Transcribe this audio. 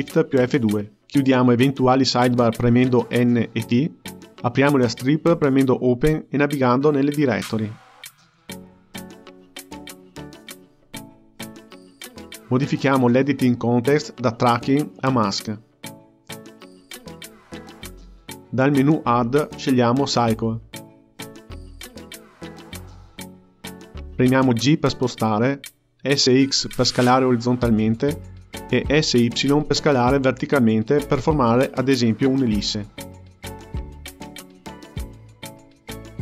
Shift più F2. Chiudiamo eventuali sidebar premendo N e T. Apriamo la strip premendo Open e navigando nelle directory. Modifichiamo l'editing context da tracking a mask. Dal menu Add scegliamo Cycle. Premiamo G per spostare, SX per scalare orizzontalmente e SY per scalare verticalmente per formare ad esempio un'ellisse.